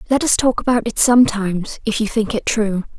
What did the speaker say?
Let us talk about it sometimes, if you think it true.